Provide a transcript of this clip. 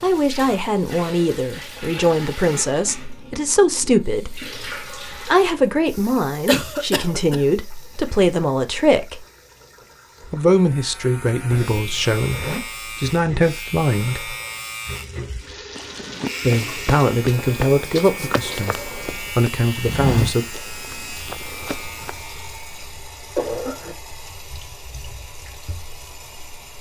"I wish I hadn't one either," rejoined the princess. "It is so stupid. I have a great mind," she continued, "to play them all a trick." Of Roman history great Nebor is shown, which is 9/10 flying. They have apparently been compelled to give up the custom on account of the foulness of